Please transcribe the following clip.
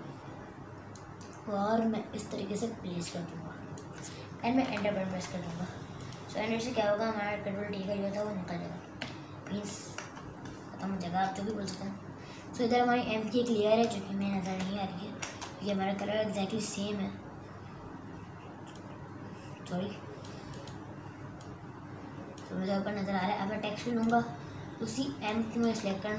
और मैं इस तरीके से प्लेस कर दूँगा एंड मैं एंटर बटन प्रेस कर दूँगा। सो एंटर से क्या होगा, हमारा Ctrl+T का जो था वो निकल जाएगा, मीन्स खत्म हो जाएगा, आप जो भी बोल सकते हैं। सो इधर हमारी एम्प्टी एक लेयर है जो कि हमें नज़र नहीं आ रही है, ये हमारा कलर एग्जैक्टली सेम है, सॉरी तो मुझे ऊपर नज़र आ रहा है। अब मैं टेक्स्ट लूँगा, उसी एम्प्टी में सिलेक्ट करना